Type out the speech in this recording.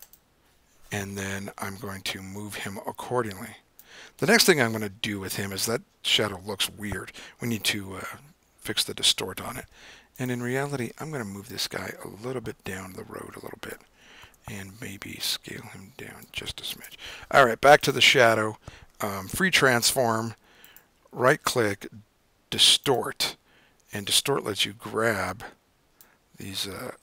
and then I'm going to move him accordingly. The next thing I'm going to do with him is that shadow looks weird. We need to fix the distort on it. And in reality, I'm going to move this guy a little bit down the road a little bit. And maybe scale him down just a smidge. Alright, back to the shadow. Free transform. Right click. Distort. And distort lets you grab these